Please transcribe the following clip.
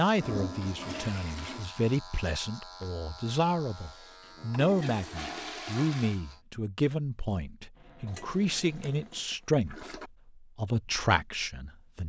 Neither of these returns was very pleasant or desirable. No magnet drew me to a given point, increasing in its strength of attraction. The